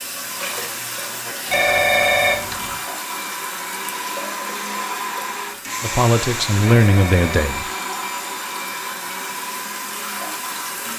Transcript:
The politics and learning of their day.